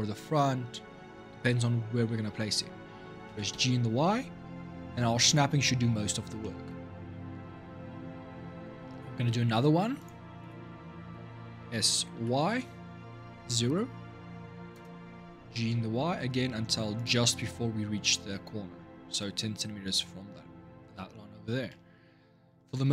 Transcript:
or the front. Depends on where we're going to place it. Press G and the Y, and our snapping should do most of the work. I'm going to do another one. SY 0. G in the Y again until just before we reach the corner. So 10 centimeters from that line over there.